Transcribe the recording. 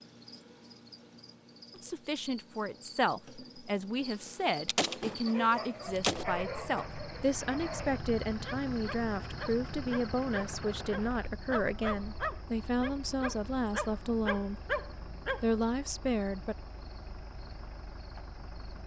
Not sufficient for itself. As we have said, it cannot exist by itself. This unexpected and timely draft proved to be a bonus which did not occur again. They found themselves at last left alone, their lives spared, but